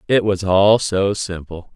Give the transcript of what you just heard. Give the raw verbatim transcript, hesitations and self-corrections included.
It was all so simple.